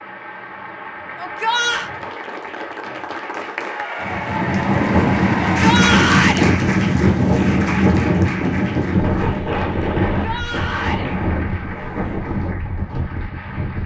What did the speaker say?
Oh, God! God! God!